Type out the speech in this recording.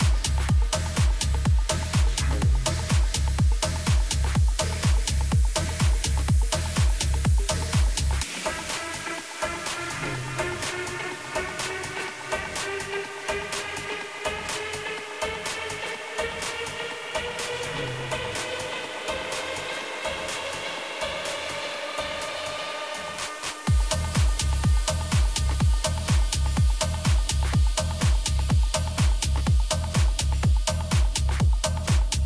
(no speech)